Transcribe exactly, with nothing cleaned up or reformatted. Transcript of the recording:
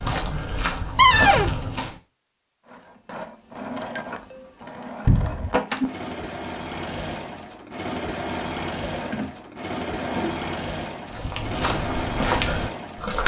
(no speech)